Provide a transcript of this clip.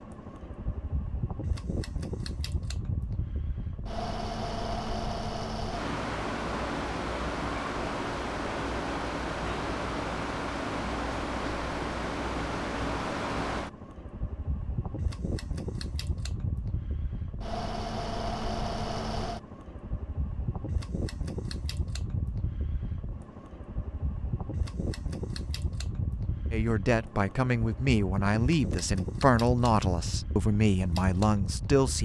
Your debt by coming with me when I leave this infernal Nautilus. Over me and my lungs still see